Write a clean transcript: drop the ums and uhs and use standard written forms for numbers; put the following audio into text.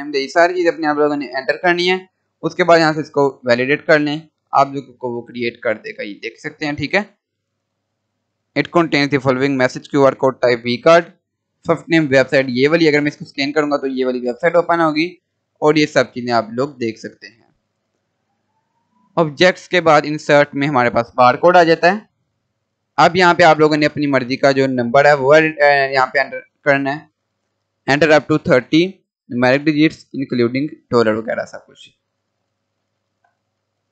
ये सारी चीज़ अपने आप लोगों ने एंटर करनी है। उसके बाद यहाँ से इसको वैलिडेट कर लें, आप लोगों को वो क्रिएट कर देगा, ये देख सकते हैं। ठीक है, it contains the following message QR code type we card soft name website, ये वाली अगर मैं इसको स्कैन करूंगा तो ये वाली वेबसाइट ओपन होगी और ये सब चीज़ें आप लोग देख सकते हैं। ऑब्जेक्ट्स के बाद इंसर्ट में हमारे पास बार कोड आ जाता है। अब यहाँ पे आप लोगों ने अपनी मर्जी का जो नंबर है वो यहाँ पे एंटर करना है, enter up to 30 numeric digits including dollar वगैरह सब कुछ।